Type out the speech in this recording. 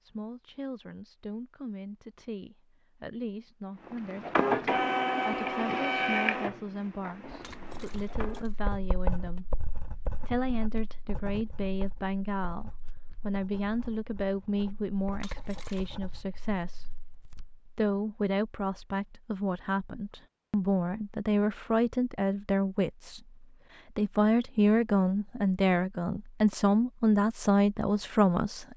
Small children don't come in to tea, at least not when they're 20. Like example small vessels and barks, with little of value in them. Till I entered the great Bay of Bengal, when I began to look about me with more expectation of success, though without prospect of what happened on board that they were frightened out of their wits. They fired here a gun and there a gun, and some on that side that was from us,